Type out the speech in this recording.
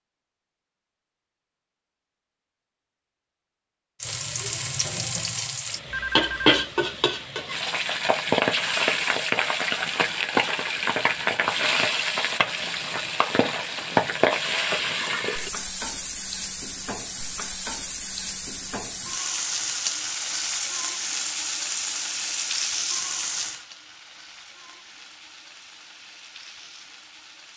(no speech)